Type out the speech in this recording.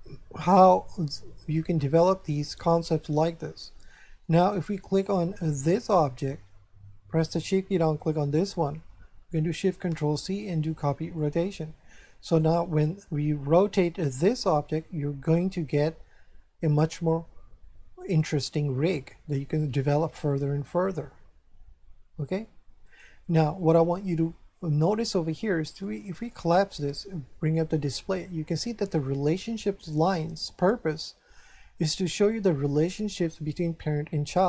how you can develop these concepts like this. Now if we click on this object, press the shift key down, click on this one, we can do shift control C and do copy rotation. So now when we rotate this object, you're going to get a much more interesting rig that you can develop further and further. Okay, now what I want you to notice over here is if we collapse this and bring up the display, you can see that the relationships line's purpose is to show you the relationships between parent and child.